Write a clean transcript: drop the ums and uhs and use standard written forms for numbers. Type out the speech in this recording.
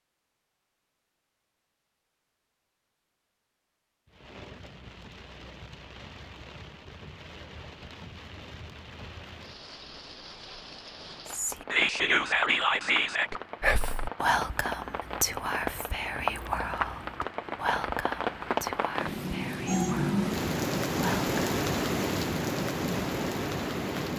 They should use very light music. Welcome to our fairy world. Welcome to our fairy world. Welcome.